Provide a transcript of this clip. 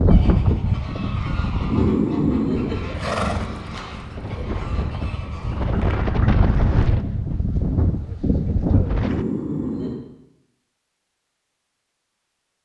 (no speech)